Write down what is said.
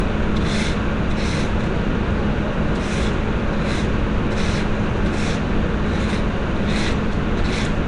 (no speech)